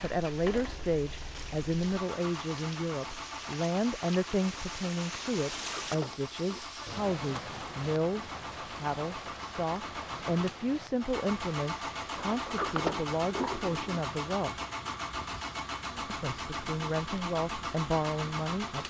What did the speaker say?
But at a later stage, as in the Middle Ages in Europe, land and the things pertaining to it, as ditches, houses, mills, cattle, stock, and the few simple implements, constituted the larger portion of the wealth. The difference between renting wealth and borrowing money at